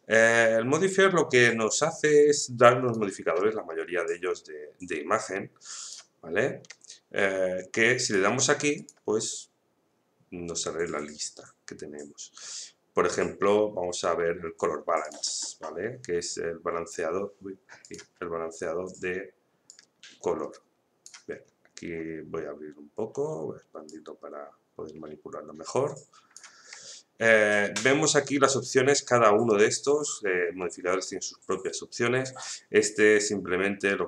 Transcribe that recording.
El modifier lo que nos hace es dar unos modificadores, la mayoría de ellos de imagen, ¿vale? Que si le damos aquí, pues nos sale la lista que tenemos. Por ejemplo, vamos a ver el color balance, ¿vale? Que es el balanceador, de color. Bien, aquí voy a abrir un poco, voy a expandirlo para poder manipularlo mejor. Vemos aquí las opciones, cada uno de estos modificadores tiene sus propias opciones. Este simplemente lo